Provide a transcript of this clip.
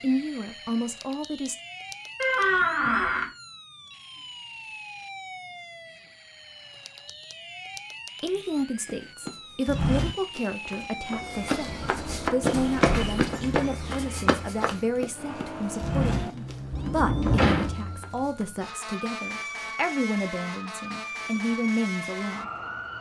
In Europe, almost all that is... In the United States, if a political character attacks a sect, this may not prevent even the partisans of that very sect from supporting him. But if he attacks all the sects together, everyone abandons him, and he remains alone.